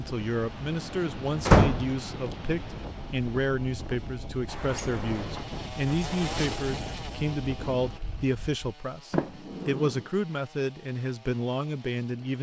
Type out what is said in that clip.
Until Europe, ministers once made use of picked and rare newspapers to express their views, and these newspapers came to be called the official press. It was a crude method and has been long abandoned even